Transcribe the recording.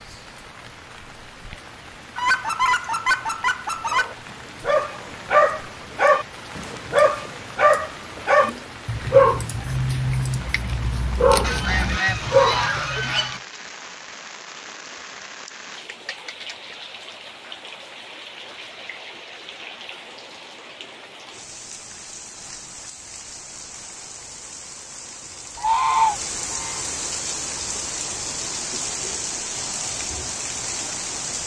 (no speech)